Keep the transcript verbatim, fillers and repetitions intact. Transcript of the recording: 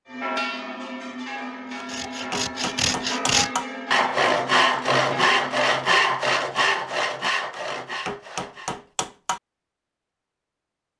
(no speech)